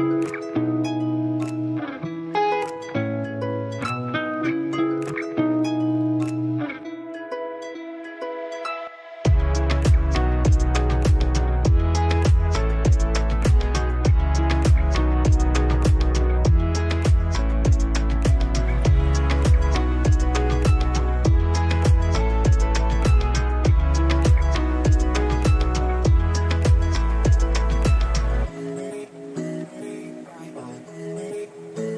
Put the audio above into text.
(no speech)